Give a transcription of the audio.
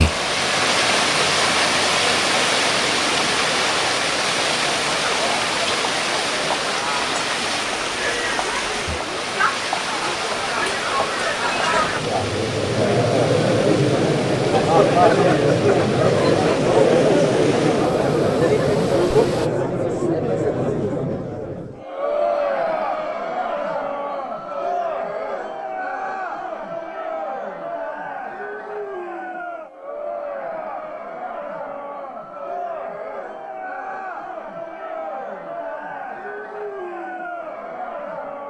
(no speech)